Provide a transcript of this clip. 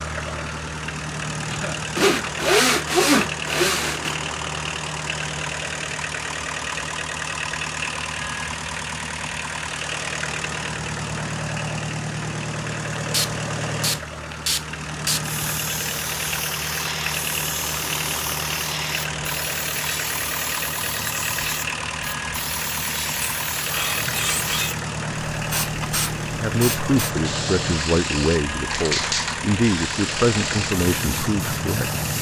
I have no proof that expressions right away to the pole. Indeed, if your present information proves correct,